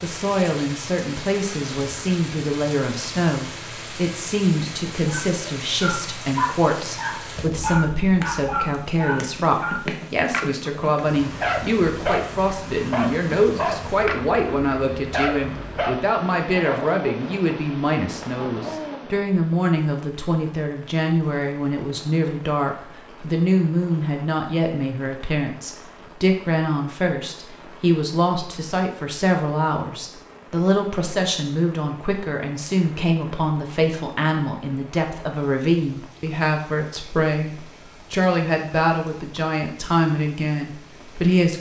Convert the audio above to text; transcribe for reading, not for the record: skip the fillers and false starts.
The soil in certain places was seen through the layer of snow. It seemed to consist of schist and quartz, with some appearance of calcareous rock. "Yes, Mr. Claw Bunny, you were quite frostbitten, and your nose is quite white when I look at you, and without my bit of rubbing you would be minus nose." During the morning of the 23rd of January, when it was nearly dark, the new moon had not yet made her appearance, Dick ran on first. He was lost to sight for several hours. The little procession moved on quicker and soon came upon the faithful animal in the depth of a ravine. We have for its prey. Charlie had battle with the giant time and again, but he has